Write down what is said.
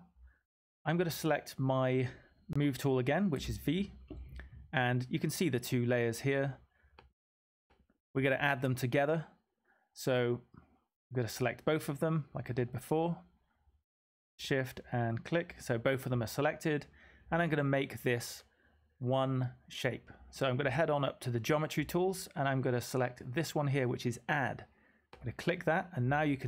I'm going to select my move tool again, which is V, and you can see the two layers here. We're going to add them together. So I'm going to select both of them like I did before. Shift and click. So both of them are selected, and I'm going to make this one shape. So I'm going to head on up to the geometry tools, and I'm going to select this one here, which is add. I'm going to click that, and now you can